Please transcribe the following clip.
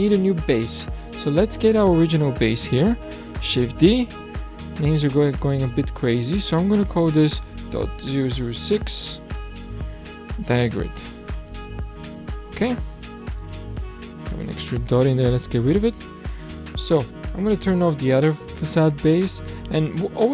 need a new base. So let's get our original base here. Shift D. Names are going a bit crazy, so I'm going to call this .006 diagrid. Okay. Have an extra dot in there. Let's get rid of it. So I'm going to turn off the other facade base, and always